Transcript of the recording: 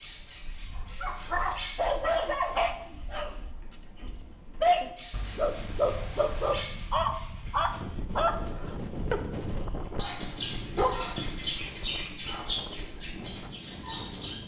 (no speech)